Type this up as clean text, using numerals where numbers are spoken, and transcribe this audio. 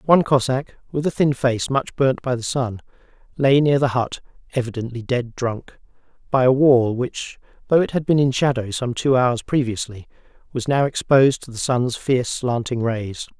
One Cossack, with a thin face much burnt by the sun, lay near the hut, evidently dead drunk, by a wall which, though it had been in shadow some 2 hours previously, was now exposed to the sun's fierce slanting rays.